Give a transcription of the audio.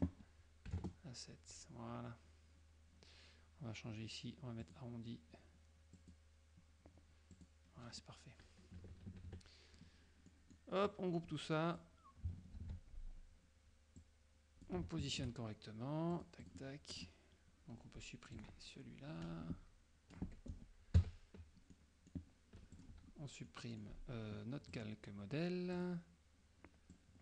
A7, voilà. On va changer ici, on va mettre arrondi. Voilà, c'est parfait. Hop, on groupe tout ça. On positionne correctement. Tac, tac. Donc on peut supprimer celui-là. On supprime notre calque modèle.